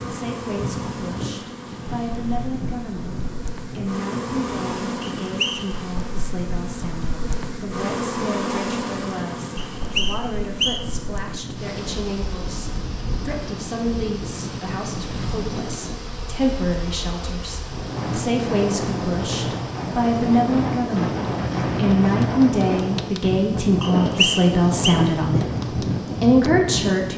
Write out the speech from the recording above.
The safe rates published by a benevolent government in none convey to the gay people the sleigh bells sounding, the wet snow drenched their gloves, the water underfoot splashed their itching ankles. Stripped of summer leaves, the houses were hopeless, temporary shelters. The safe ways published by a benevolent government in night and day the gay tinkle of the sleigh bells sounded on it. And encouraged her to